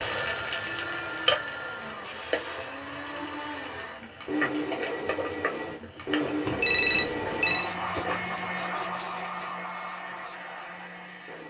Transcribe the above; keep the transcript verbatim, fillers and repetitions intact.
(no speech)